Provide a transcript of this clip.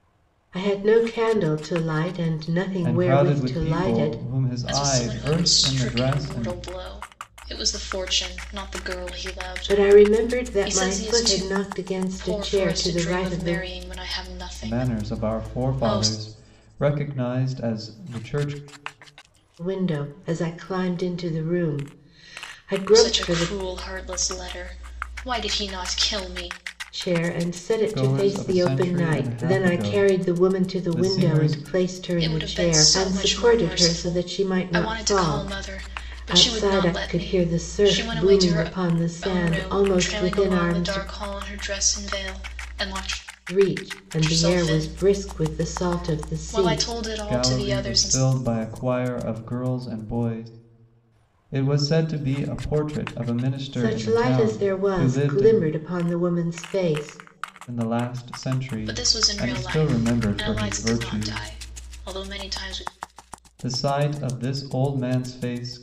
I had no candle to light and nothing wherewith to light it. Whom his eye burst in the dress and blow. It was the fortune, not the girl he loved. But I remembered that my foot had knocked against a chair to the right of the when I have nothing. Manners of our forefathers, recognized as the church window as I climbed into the room. I groped for the cruel, heartless letter. Why did he not kill me? Chair and set it to face the open night. Then I carried the woman to the window and placed her in the chair and supported her so that she might not fall. Outside I could hear the surf booming upon the sand, almost within arm's reach, and the air was brisk with the salt of the sea. While I told it all to the others, was filled by a choir of girls and boys. It was said to be a portrait of a minister in the town. Such light as there was glimmered upon the woman's face in the last century, but this was in real life, still remembered for his virtues. Although many times the sight of this old man's face